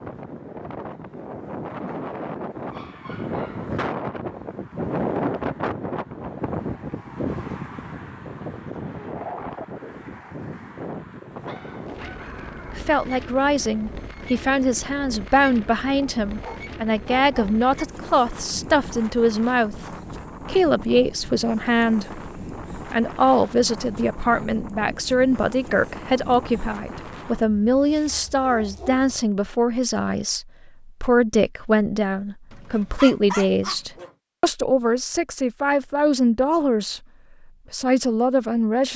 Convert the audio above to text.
Felt like rising, he found his hands bound behind him, and a gag of knotted cloth stuffed into his mouth. Caleb Yates was on hand, and all visited the apartment Baxter and Buddy Girk had occupied. With a million stars dancing before his eyes, poor Dick went down, completely dazed. Just over $65,000, besides a lot of unregistered